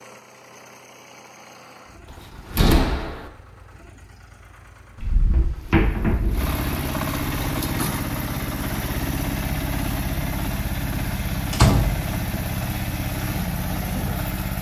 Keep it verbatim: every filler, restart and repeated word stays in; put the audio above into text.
(no speech)